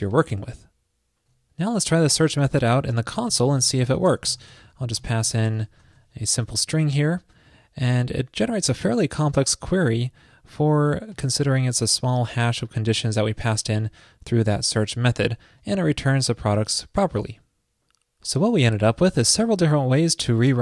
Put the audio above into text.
you're working with. Now let's try the search method out in the console and see if it works. I'll just pass in a simple string here, and it generates a fairly complex query for considering it's a small hash of conditions that we passed in through that search method, and it returns the products properly. So what we ended up with is several different ways to rewrite